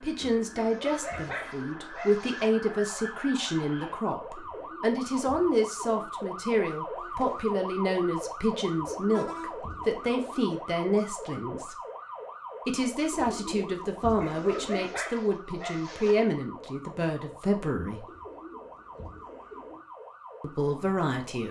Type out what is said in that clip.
Pigeons digest their food with the aid of a secretion in the crop, and it is on this soft material, popularly known as pigeon's milk, that they feed their nestlings. It is this attitude of the farmer which makes the wood pigeon preeminently the bird of February. Variety